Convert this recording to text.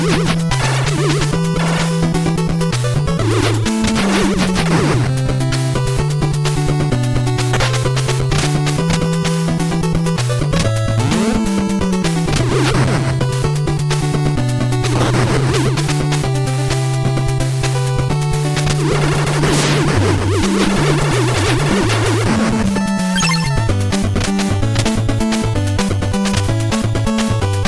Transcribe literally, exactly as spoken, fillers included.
(no speech)